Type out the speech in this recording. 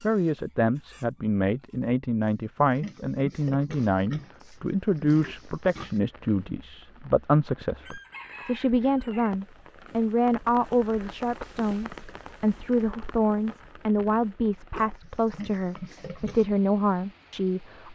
Various attempts had been made in 1895 and 1899 to introduce protectionist duties, but unsuccessful. So she began to run, and ran all over the sharp stones, and through the thorns, and the wild beasts passed close to her, but did her no harm. She